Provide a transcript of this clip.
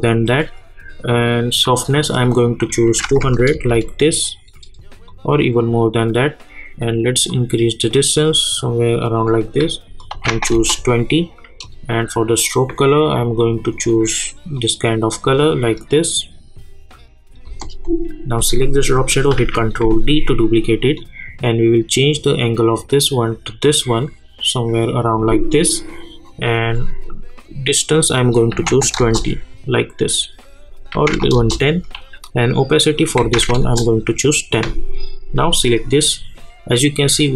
than that. And softness I'm going to choose 200 like this, or even more than that. And let's increase the distance somewhere around like this and choose 20. And for the stroke color I'm going to choose this kind of color like this. Now select this drop shadow, hit Ctrl D to duplicate it, and we will change the angle of this one to this one somewhere around like this, and distance I'm going to choose 20 like this, or even 10, and opacity for this one I'm going to choose 10. Now select this. As you can see,